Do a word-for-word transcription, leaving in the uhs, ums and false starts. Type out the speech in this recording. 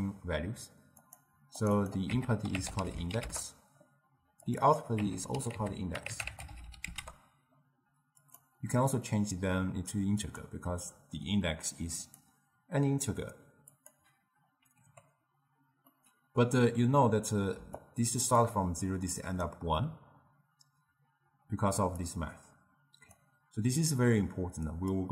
values. So the input is called index. The output is also called index. You can also change them into integer because the index is an integer. But uh, you know that uh, this start from zero, this end up one because of this math. Okay. So this is very important. We will